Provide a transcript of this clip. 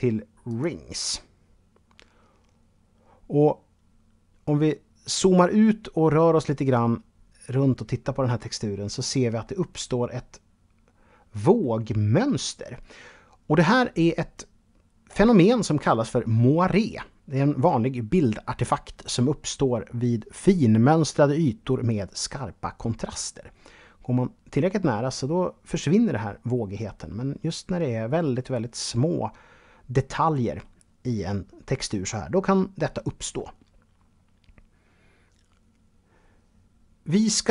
till rings. Och om vi zoomar ut och rör oss lite grann runt och tittar på den här texturen så ser vi att det uppstår ett vågmönster. Och det här är ett fenomen som kallas för moiré. Det är en vanlig bildartefakt som uppstår vid finmönstrade ytor med skarpa kontraster. Går man tillräckligt nära så då försvinner det här vågigheten. Men just när det är väldigt, väldigt små detaljer i en textur så här, då kan detta uppstå. Vi ska